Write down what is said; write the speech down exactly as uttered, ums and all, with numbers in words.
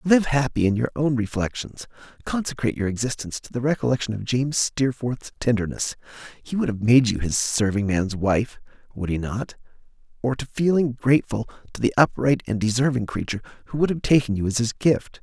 Live happy in your own reflections. Consecrate your existence to the recollection of James Steerforth's tenderness. He would have made you his serving man's wife, would he not? Or to feeling grateful to the upright and deserving creature who would have taken you as his gift.